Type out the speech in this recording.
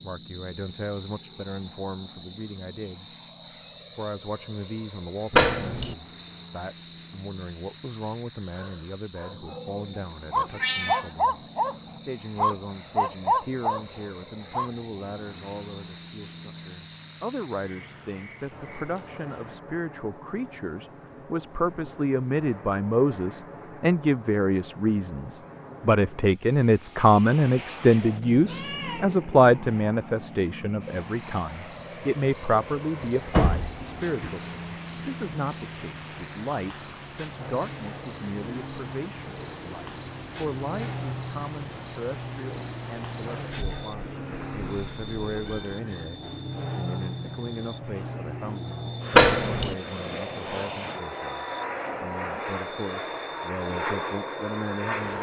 Mark you, I don't say I was much better informed for the reading I did. Before I was watching the V's on the wallpaper, that, and wondering what was wrong with the man in the other bed who had fallen down as I touched him suddenly. Staging rows on staging, tier on tier, with interminable ladders all over the steel structure. Other writers think that the production of spiritual creatures was purposely omitted by Moses and give various reasons. But if taken in its common and extended use, as applied to manifestation of every kind, it may properly be applied to spiritual. This is not the case with light, since darkness is merely a privation of light. For light is common to terrestrial and celestial bodies. It was February weather anyway, and in an echoing enough place that I found but of course, railway people,